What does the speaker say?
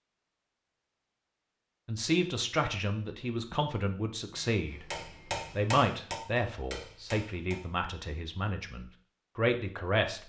conceived a stratagem that he was confident would succeed. They might, therefore, safely leave the matter to his management. Greatly caressed